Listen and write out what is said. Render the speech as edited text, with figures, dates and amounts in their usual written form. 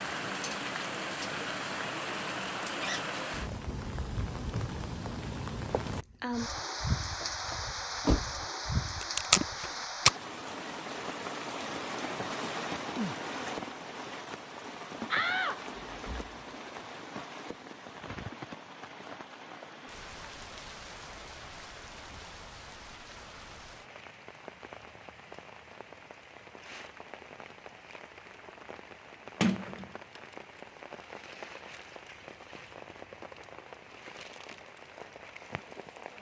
Um,